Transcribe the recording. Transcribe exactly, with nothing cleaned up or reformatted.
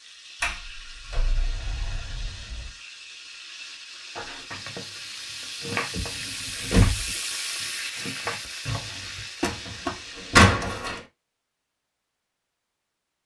(no speech)